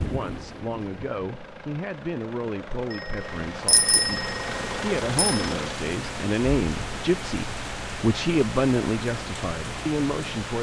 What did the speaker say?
Once, long ago, he had been a roly-poly pepper and salt kitten. He had a home in those days and a name, Gypsy, which he abundantly justified. The emotion toward